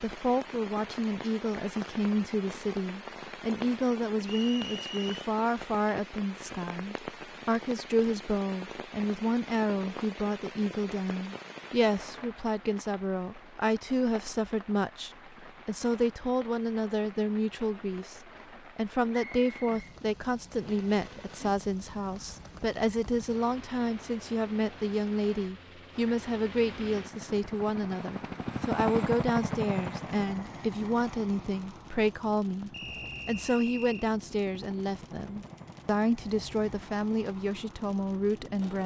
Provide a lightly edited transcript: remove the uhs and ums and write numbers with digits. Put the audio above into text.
The folk were watching an eagle as he came to the city, an eagle that was winging its way far, far up in the sky. Arcas drew his bow, and with one arrow he brought the eagle down. "Yes," replied Genzaburô, "I too have suffered much." And so they told one another their mutual griefs, and from that day forth they constantly met at Sazen's house. "But as it is a long time since you have met the young lady, you must have a great deal to say to one another. So I will go downstairs, and, if you want anything, pray call me." And so he went downstairs and left them, desiring to destroy the family of Yoshitomo root and branch.